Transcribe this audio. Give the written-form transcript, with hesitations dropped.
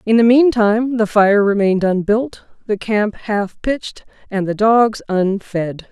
In the meantime, the fire remained unbuilt, the camp half-pitched, and the dogs unfed.